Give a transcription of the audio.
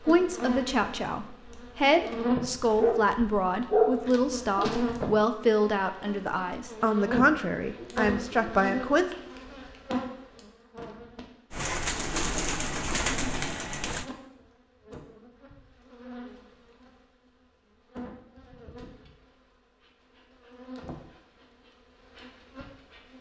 Points of the Chow Chow. Head, skull flat and broad, with little stop, well filled out under the eyes. On the contrary, I am struck by a coincidence.